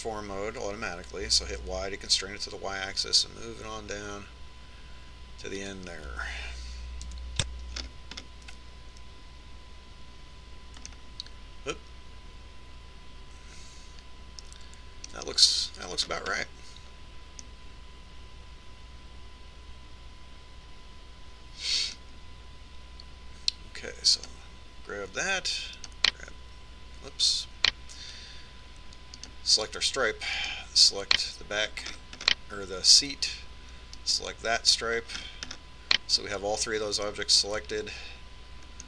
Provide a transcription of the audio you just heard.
form mode automatically, so hit Y to constrain it to the Y-axis and move it on down to the end there. Oop. That looks about right. Okay, so grab that, whoops, select our stripe, select the back, or the seat, select that stripe, so we have all three of those objects selected.